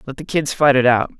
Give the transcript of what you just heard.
Let the kids fight it out.